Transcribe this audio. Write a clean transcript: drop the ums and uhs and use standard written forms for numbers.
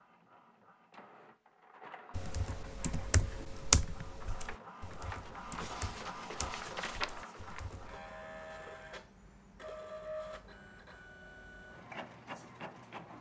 (no speech)